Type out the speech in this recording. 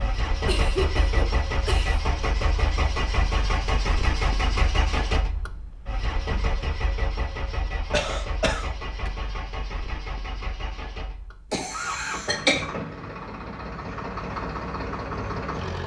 (no speech)